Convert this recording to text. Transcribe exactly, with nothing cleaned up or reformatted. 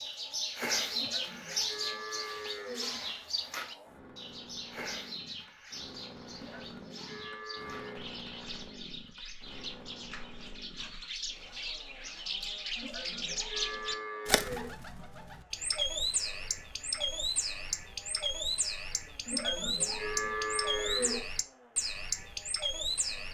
(no speech)